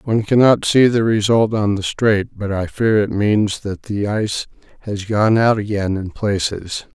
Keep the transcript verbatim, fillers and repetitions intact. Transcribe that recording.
One cannot see the result on the strait, but I fear it means that the ice has gone out again in places.